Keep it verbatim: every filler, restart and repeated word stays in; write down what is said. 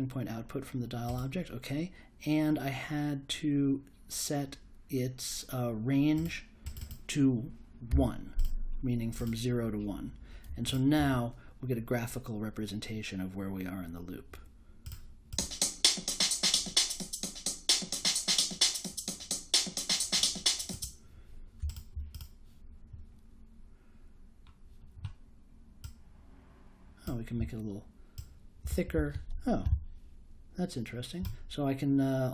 point output from the dial object, okay, and I had to set its uh, range to one, meaning from zero to one. And so now we'll get a graphical representation of where we are in the loop. Oh, we can make it a little thicker. Oh, that's interesting. So I can uh,